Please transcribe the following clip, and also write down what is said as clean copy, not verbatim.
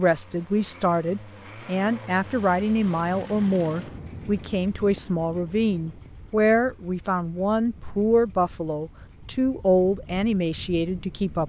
Rested, we started, and after riding a mile or more, we came to a small ravine, where we found one poor buffalo, too old and emaciated to keep up